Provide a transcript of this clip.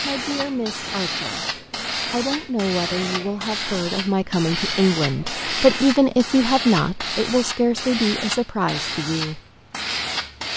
My dear Miss Archer, I don't know whether you will have heard of my coming to England, but even if you have not, it will scarcely be a surprise to you.